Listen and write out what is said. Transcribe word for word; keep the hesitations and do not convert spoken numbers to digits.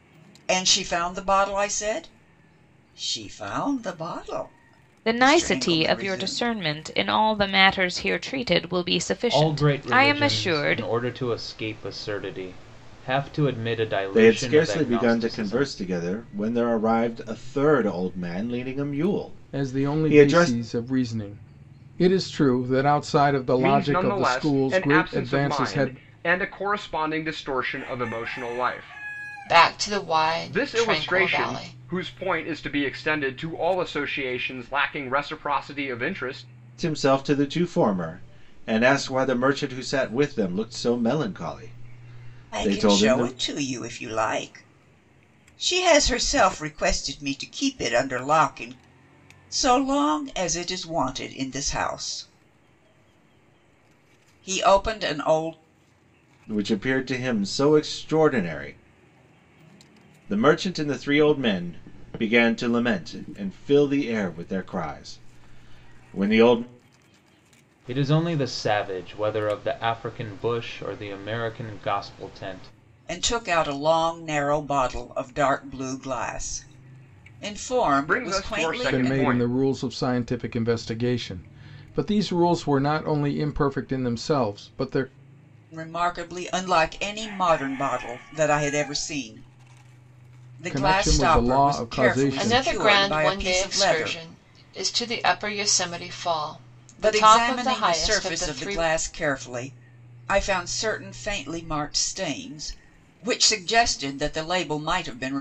"And she found the bottle?" I said. "She found the bottle." The nicety of your discernment in all the matters here treated will be sufficient. All great religions, I am assured, in order to escape absurdity, have to admit a dilution of They had scarcely begun to converse together when there arrived a third old man leading a mule. As the only basis of reasoning. It is true that outside of the logic of the schools, great advances had... and a corresponding distortion of emotional life. Back to the wide, this illustration, valley. Whose point is to be extended to all associations lacking reciprocity of interest, himself to the two former, and asked why the merchant who sat with them looked so melancholy. I they can told show him it to you if you like. She has herself requested me to keep it under lock and so long as it is wanted in this house. He opened an old... which appeared to him so extraordinary. The merchant and the three old men began to lament and fill the air with their cries. When the old... It is only the savage, whether of the African bush or the American gospel tent, and took out a long, narrow bottle of dark blue glass. In form, it was quaintly been made in the rules of scientific investigation, but these rules were not only imperfect in themselves, but they're remarkably unlike any modern bottle that I had ever seen. The glass stopper was carefully Another grand one-day excursion is to the Upper Yosemite Fall. But examining the surface of the glass carefully, I found certain faintly marked stains, which suggested that the label might have been